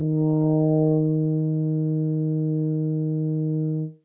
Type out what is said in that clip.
(no speech)